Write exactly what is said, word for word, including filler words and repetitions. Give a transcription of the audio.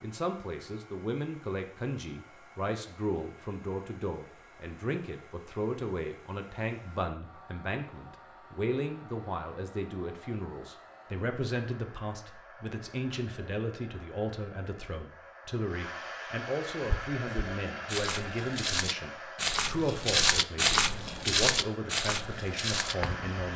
In some places, the women collect kanji, rice gruel, from door to door and drink it or throw it away on a tank bund embankment, wailing the while as they do at funerals. They represented the past with its ancient fidelity to the altar and the throne, artillery, and also of three hundred men who had been given the commission, true or false as may be, to watch over the transportation of corn in Normandy.